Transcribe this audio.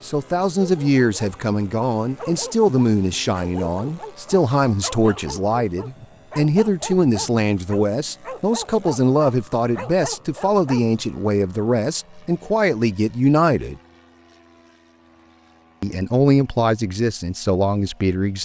So thousands of years have come and gone, and still the moon is shining on, still Hymen's torch is lighted. And hitherto in this land of the West, most couples in love have thought it best to follow the ancient way of the rest and quietly get united. And only implies existence so long as Peter exists.